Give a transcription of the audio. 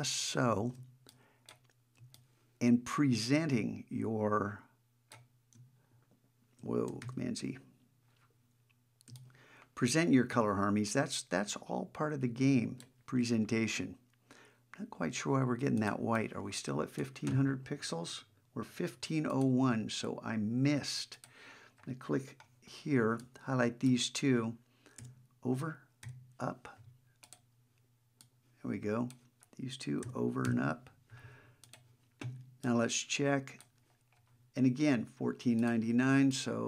So, in presenting your, Command Z, present your color harmonies. That's all part of the game, presentation. I'm not quite sure why we're getting that white. Are we still at 1500 pixels? We're 1501, so I missed. I'm going to click here, highlight these two, over, up. There we go. These two, over and up. Now let's check. And again, $14.99, so